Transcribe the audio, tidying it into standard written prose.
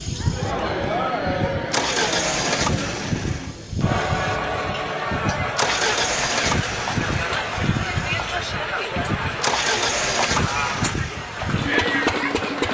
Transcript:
(no speech)